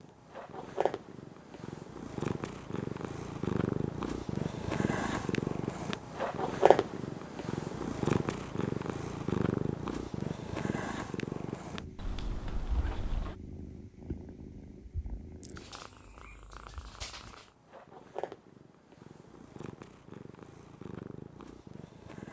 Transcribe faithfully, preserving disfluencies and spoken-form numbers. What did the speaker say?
(no speech)